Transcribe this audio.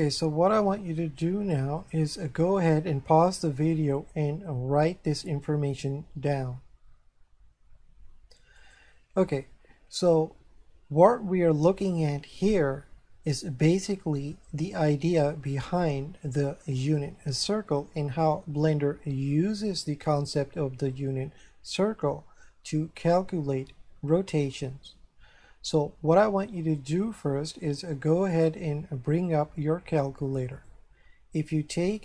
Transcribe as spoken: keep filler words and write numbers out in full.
Okay, so what I want you to do now is uh, go ahead and pause the video and uh, write this information down. Okay, so what we are looking at here is basically the idea behind the unit circle and how Blender uses the concept of the unit circle to calculate rotations. So what I want you to do first is go ahead and bring up your calculator. If you take